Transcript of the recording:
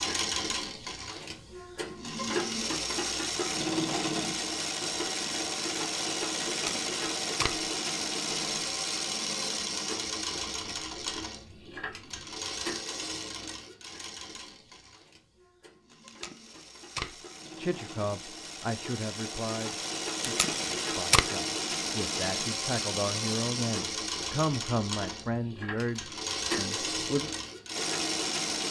Chichikov, I should have replied. By God. With that, he tackled our hero again. Come, my friend, he urged, and